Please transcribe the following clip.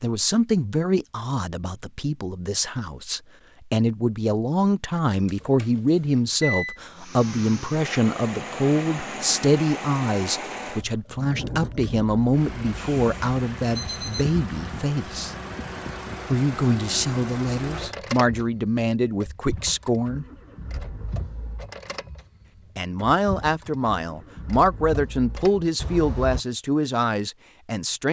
There was something very odd about the people of this house, and it would be a long time before he rid himself of the impression of the cold, steady eyes which had flashed up to him a moment before out of that baby face. "Are you going to sell the letters?" Marjorie demanded with quick scorn. And mile after mile Mark Retherton pulled his field glasses to his eyes and strained